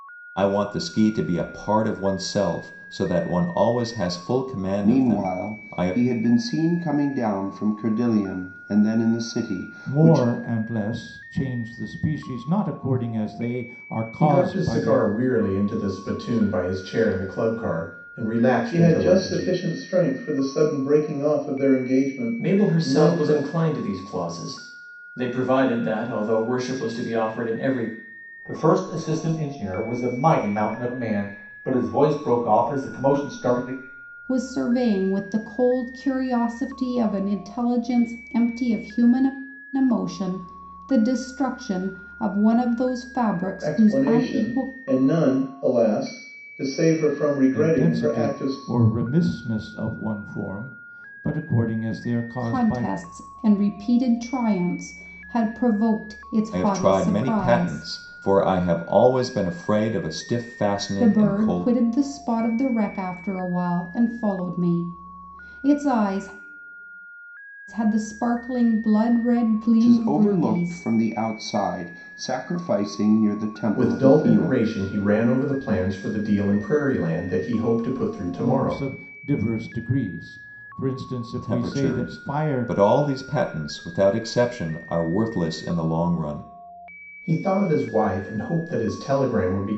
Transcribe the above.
I want the ski to be a part of oneself, so that one always has full command of them. Meanwhile, he had been seen coming down from Cerdilium, and then in the city. More and less change the species, not according as they are caused by... He got his cigar wearily into the spittoon by his chair in the club car, and relaxed. She had just sufficient strength for the sudden breaking off of their engagement. Mabel herself was inclined to these clauses. They provided that, although worship was to be offered in every... The first assistant engineer was a mighty mountain of a man, but his voice broke off as the commotion started. Was surveying with the cold curiosity of an intelligence empty of human emotion the destruction of one of those fabrics whose unequal... And none, alas, to save her from regretting her act of... or remissness of one form, but according as they are caused contests by... and repeated triumphs had provoked its haughty surprise. I have tried many patents, for I have always been afraid of a stiff fastening. The bird quitted the spot of the wreck after a while and followed me. Its eyes had the sparkling blood-red gleam of overlooked from the outside, sacrificing near the temple. With dull iteration, he ran over the plans for the deal in Prairie Land that he hoped to put through tomorrow. Of diverse degrees. For instance, if we say that fire... But all these patents, without exception, are worthless in the long run. He thought of his wife and hoped that his telegram would be